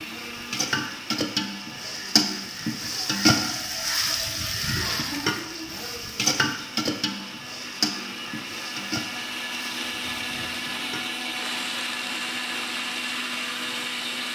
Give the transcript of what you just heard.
(no speech)